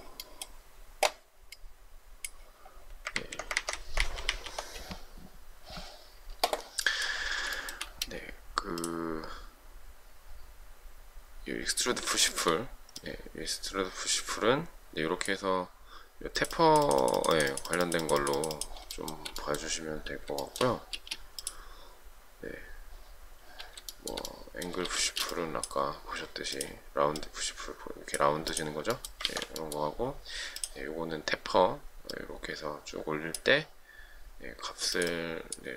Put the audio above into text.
네, 이 익스트루드 푸시풀, 네, 익스트루드 푸시풀은 네, 이렇게 해서 이 태퍼에 관련된 걸로 좀 봐주시면 될 것 같고요. 네, 뭐 앵글 푸시풀은 아까 보셨듯이 라운드 푸시풀 이렇게 라운드지는 거죠. 네, 이런 거 하고, 네, 요거는 태퍼 이렇게 해서 쭉 올릴 때 네, 값을 네,